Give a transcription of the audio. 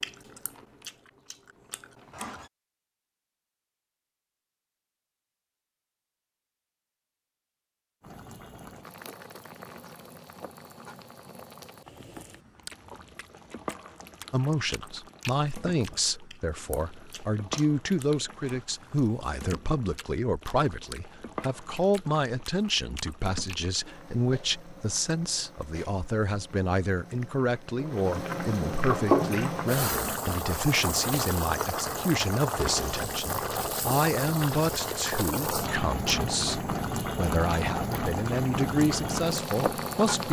Emotions, my thanks, therefore, are due to those critics who, either publicly or privately, have called my attention to passages in which the sense of the author has been either incorrectly or imperfectly rendered by deficiencies in my execution of this intention. I am but too conscious. Whether I have been in any degree successful must be